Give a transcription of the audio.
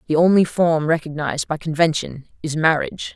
The only form recognized by convention is marriage.